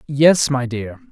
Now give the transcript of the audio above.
Yes, my dear.